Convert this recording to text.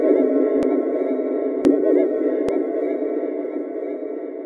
(no speech)